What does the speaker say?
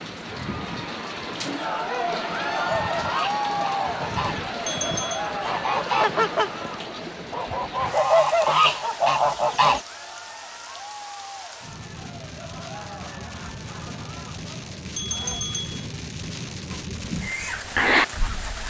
(no speech)